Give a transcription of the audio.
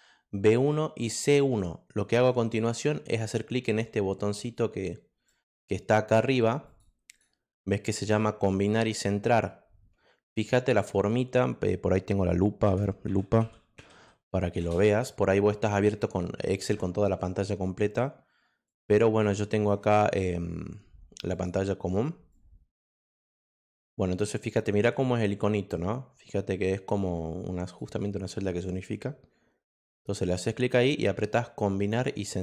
B1 y C1. Lo que hago a continuación es hacer clic en este botoncito que está acá arriba. Ves que se llama combinar y centrar. Fíjate la formita, por ahí tengo la lupa, a ver, lupa, para que lo veas. Por ahí vos estás abierto con Excel con toda la pantalla completa. Pero bueno, yo tengo acá la pantalla común. Bueno, entonces fíjate, mira cómo es el iconito, ¿no? Fíjate que es como justamente una celda que se unifica. Entonces le haces clic ahí y apretás combinar y centrar.